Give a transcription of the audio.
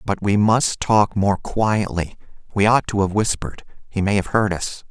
But we must talk more quietly. We ought to have whispered. He may have heard us.